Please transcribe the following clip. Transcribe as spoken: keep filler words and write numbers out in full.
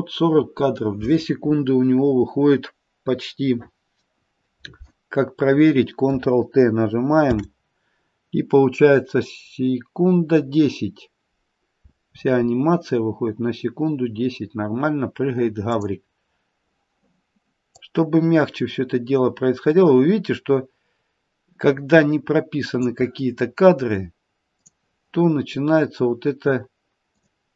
сорок кадров, две секунды у него выходит почти. Как проверить? контрол тэ нажимаем. И получается секунда десять. Вся анимация выходит на секунду десять. Нормально прыгает гаврик. Чтобы мягче все это дело происходило, вы видите, что когда не прописаны какие-то кадры, то начинается вот это